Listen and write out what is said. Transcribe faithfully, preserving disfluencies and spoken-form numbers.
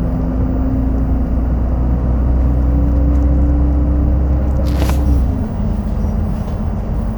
(no speech)